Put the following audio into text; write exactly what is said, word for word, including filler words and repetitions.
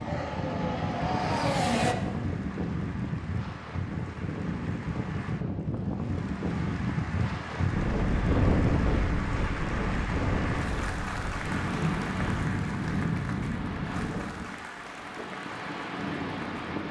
(no speech)